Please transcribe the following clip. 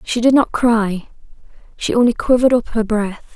She did not cry. She only quivered up her breath.